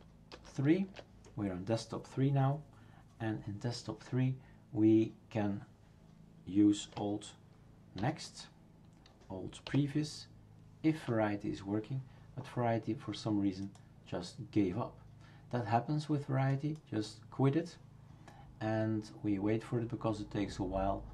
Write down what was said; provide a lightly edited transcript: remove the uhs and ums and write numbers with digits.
3. We're on desktop 3 now, and in desktop 3 we can use Alt Next, Alt Previous if Variety is working, but Variety for some reason just gave up. That happens with Variety, just quit it, and we wait for it because it takes a while